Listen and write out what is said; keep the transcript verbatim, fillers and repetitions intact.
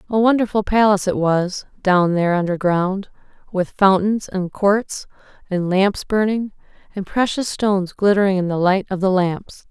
A wonderful palace it was, down there underground, with fountains and courts, and lamps burning, and precious stones glittering in the light of the lamps.